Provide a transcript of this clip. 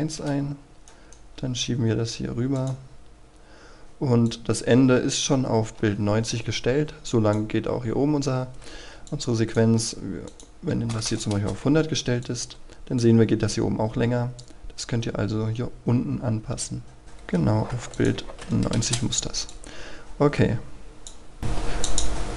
1 ein. Dann schieben wir das hier rüber. Und das Ende ist schon auf Bild 90 gestellt. So lang geht auch hier oben unsere Sequenz. Wenn das hier zum Beispiel auf 100 gestellt ist, dann sehen wir, geht das hier oben auch länger. Das könnt ihr also hier unten anpassen. Genau, auf Bild 90 muss das. Okay.